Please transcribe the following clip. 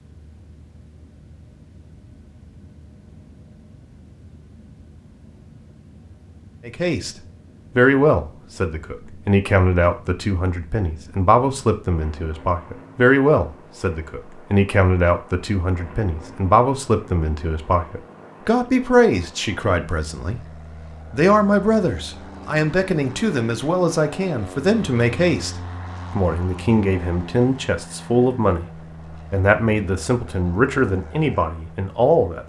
Make haste. Very well, said the cook, and he counted out the 200 pennies, and Babo slipped them into his pocket. Very well, said the cook, and he counted out the 200 pennies, and Babo slipped them into his pocket. God be praised, she cried presently. They are my brothers. I am beckoning to them as well as I can, for them to make haste. Morning, the king gave him 10 chests full of money, and that made the simpleton richer than anybody in all that